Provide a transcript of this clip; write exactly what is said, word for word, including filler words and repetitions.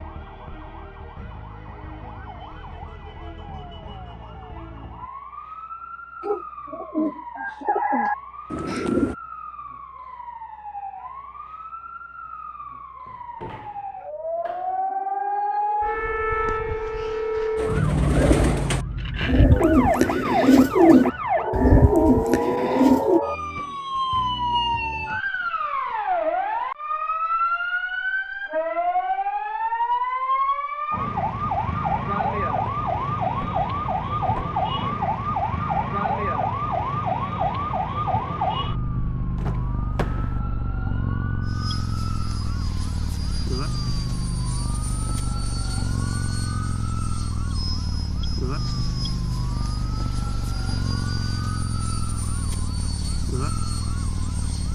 Good.